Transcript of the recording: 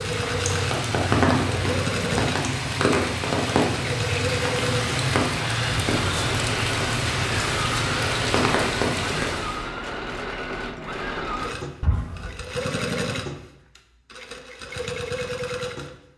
(no speech)